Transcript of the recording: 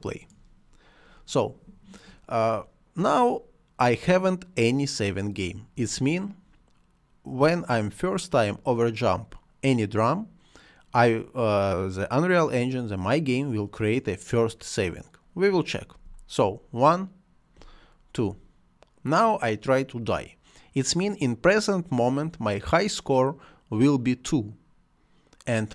play. So now I haven't any saving game. It's mean when I'm first time overjump any drum, the Unreal Engine, my game will create a first saving. We will check. So 1, 2. Now I try to die. It's mean in present moment my high score will be 2 and